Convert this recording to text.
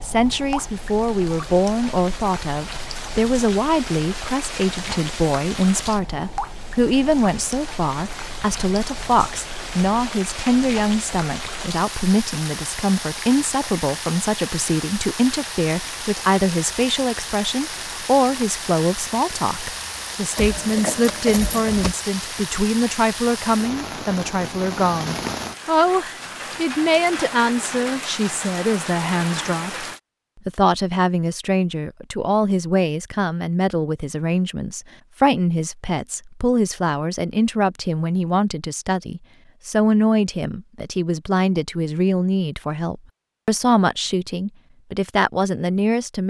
Centuries before we were born or thought of, there was a widely crest-agented boy in Sparta who even went so far as to let a fox gnaw his tender young stomach without permitting the discomfort inseparable from such a proceeding to interfere with either his facial expression or his flow of small talk. The statesman slipped in for an instant between the trifler coming and the trifler gone. "Oh, it mayn't answer," she said as their hands dropped. The thought of having a stranger to all his ways come and meddle with his arrangements, frighten his pets, pull his flowers, and interrupt him when he wanted to study, so annoyed him that he was blinded to his real need for help. He saw much shooting, but if that wasn't the nearest to